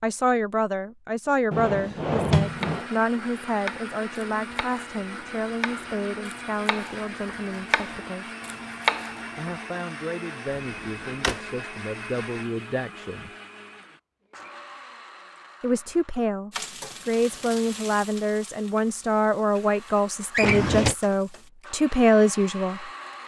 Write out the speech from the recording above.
I saw your brother, he said, nodding his head as Archer lagged past him, trailing his spade and scowling at the old gentleman in spectacles. I have found great advantages in the system of double redaction. It was too pale, grays flowing into lavenders, and one star or a white gull suspended just so, too pale as usual.